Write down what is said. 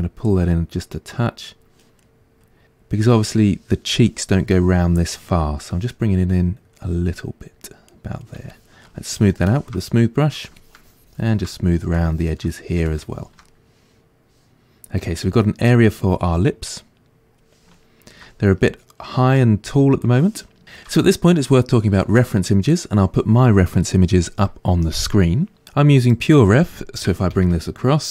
I'm going to pull that in just a touch, because obviously the cheeks don't go round this far, so I'm just bringing it in a little bit, about there. Let's smooth that out with a smooth brush, and just smooth around the edges here as well. Okay, so we've got an area for our lips. They're a bit high and tall at the moment. So at this point it's worth talking about reference images, and I'll put my reference images up on the screen. I'm using PureRef, so if I bring this across,